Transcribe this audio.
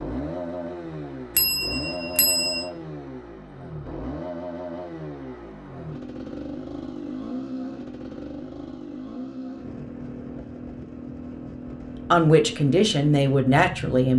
on which condition they would naturally